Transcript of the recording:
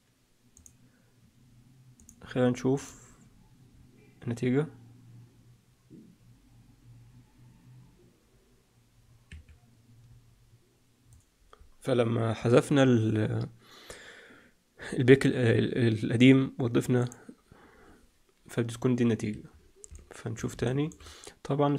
خلينا نشوف النتيجة. فلما حذفنا البيك القديم وضفنا، فبتكون دي النتيجة. فنشوف تاني. طبعا